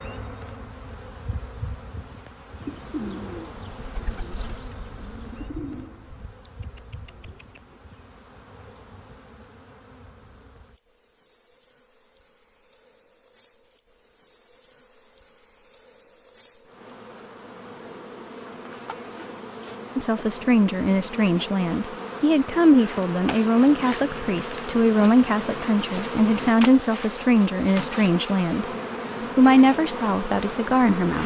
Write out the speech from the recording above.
Himself a stranger in a strange land. He had come, he told them, a Roman Catholic priest to a Roman Catholic country, and had found himself a stranger in a strange land, whom I never saw without a cigar in her mouth.